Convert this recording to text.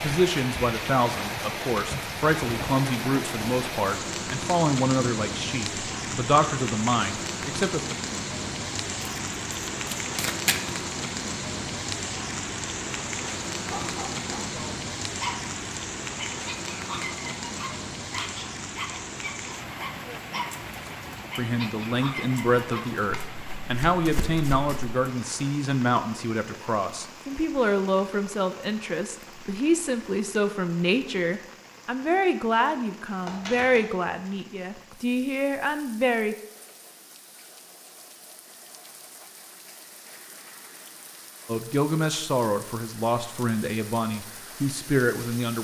positions by the thousand, of course, frightfully clumsy brutes for the most part, and following one another like sheep, the doctors of the mind, except that comprehended the length and breadth of the earth, and how he obtained knowledge regarding the seas and mountains he would have to cross. Some people are low from self-interest, but he's simply so from nature. I'm very glad you've come, very glad to meet you. Do you hear? I'm very... Gilgamesh sorrowed for his lost friend Eabani, whose spirit was in the underworld.